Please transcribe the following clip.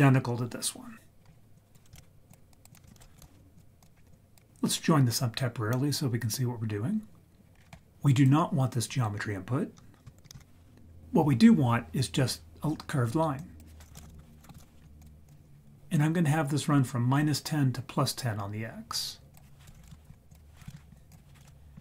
identical to this one. Let's join this up temporarily so we can see what we're doing. We do not want this geometry input. What we do want is just a curved line. And I'm going to have this run from -10 to +10 on the x.